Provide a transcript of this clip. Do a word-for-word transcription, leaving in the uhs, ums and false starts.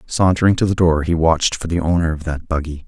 Sauntering to the door, he watched for the owner of that buggy.